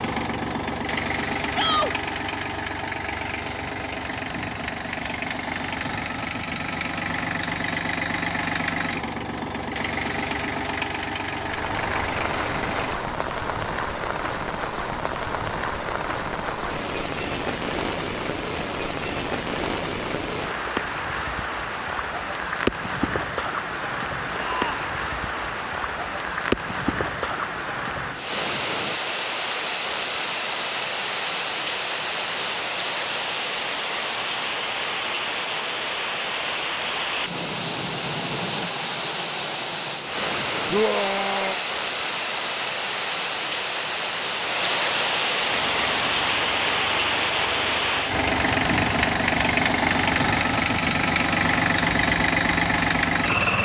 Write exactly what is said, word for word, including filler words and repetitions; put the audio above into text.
(no speech)